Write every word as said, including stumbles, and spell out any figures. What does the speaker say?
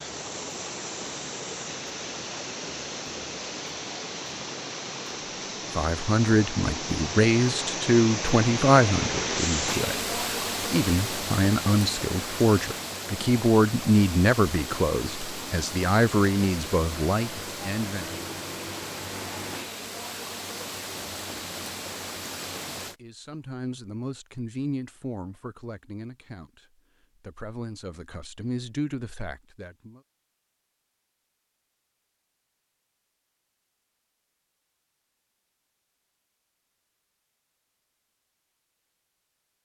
five hundred might be raised to twenty-five hundred in this way, even by an unskilled forger. The keyboard need never be closed, as the ivory needs both light and ventilation. Is sometimes the most convenient form for collecting an account. The prevalence of the custom is due to the fact that most